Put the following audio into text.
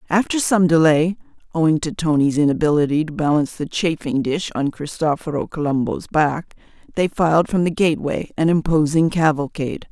After some delay, owing to Tony's inability to balance the chafing dish on Cristoforo Colombo's back, they filed from the gateway, an imposing cavalcade.